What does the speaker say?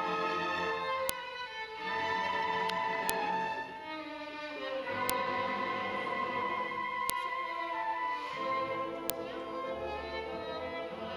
(no speech)